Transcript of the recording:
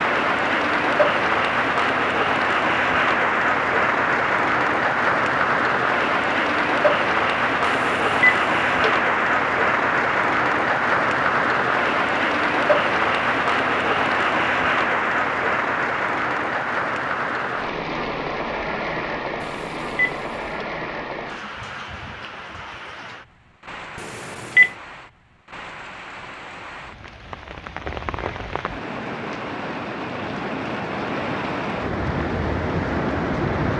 (no speech)